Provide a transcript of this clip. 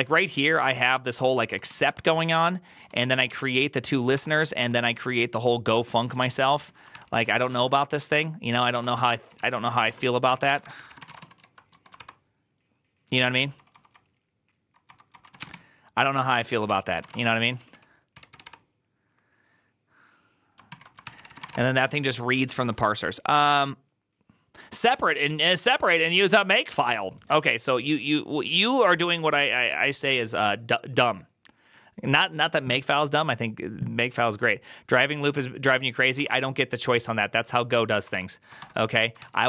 Like right here, I have this whole like accept going on, and then I create the 2 listeners, and then I create the whole go funk myself. Like, I don't know about this thing. You know, I don't know how I feel about that. You know what I mean? I don't know how I feel about that. You know what I mean? And then that thing just reads from the parsers. Separate and use a makefile. Okay, so you are doing what I say is dumb. Not that makefile is dumb. I think makefile is great. Driving loop is driving you crazy. I don't get the choice on that. That's how Go does things. Okay, I